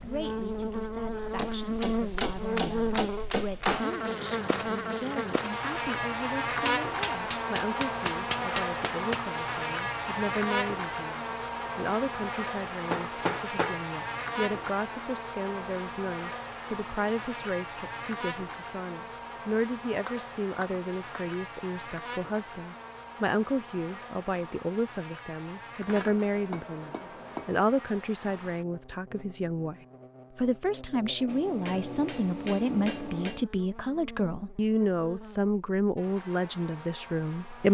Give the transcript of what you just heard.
greatly to the satisfaction of her father-in-law, who at the age of 20 very unhappy over this state of things. My uncle who, like all of the older son of the family, had never married and came back. When all the countryside rang with talk of his young wife, yet of gossip or scandal there was none, for the pride of his race kept secret his dishonour, nor did he ever seem other than a courteous and respectful husband. My uncle Hugh, albeit the oldest of the family, had never married until now, and all the countryside rang with talk of his young wife. For the first time she realized something of what it must be to be a colored girl. You know some grim old legend of this room. It